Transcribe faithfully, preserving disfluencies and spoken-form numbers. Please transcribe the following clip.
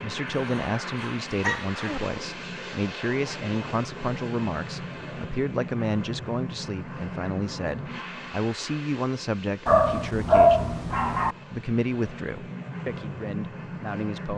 Mister Tilden asked him to restate it once or twice, made curious and inconsequential remarks, appeared like a man just going to sleep, and finally said, "I will see you on the subject on a future occasion." The committee withdrew. Becky grinned, mounting his pony.